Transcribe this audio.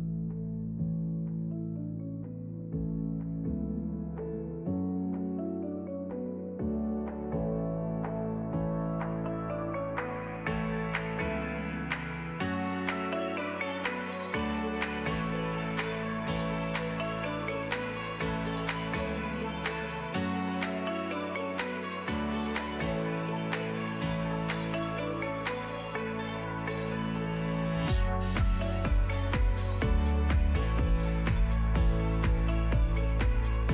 (no speech)